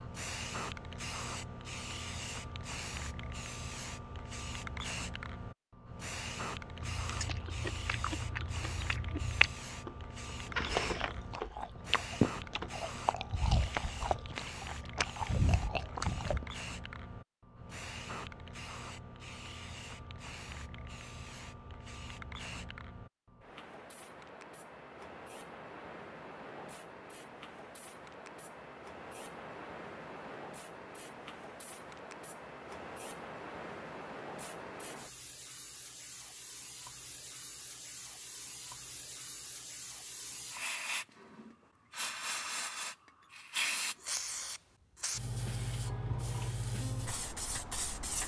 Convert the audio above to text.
(no speech)